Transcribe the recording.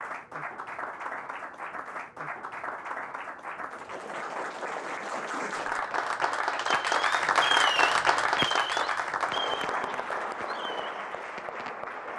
(no speech)